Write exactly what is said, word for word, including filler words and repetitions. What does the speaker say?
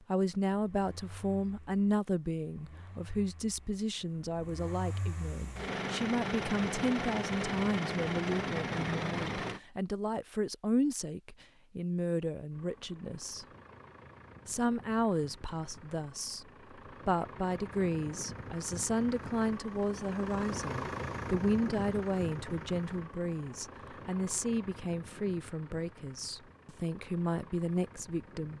I was now about to form another being, of whose dispositions I was alike ignorant. She might become ten thousand times more malignant in her hope, and delight for its own sake in murder and wretchedness. Some hours passed thus, but by degrees, as the sun declined towards the horizon, the wind died away into a gentle breeze, and the sea became free from breakers. Think who might be the next victim.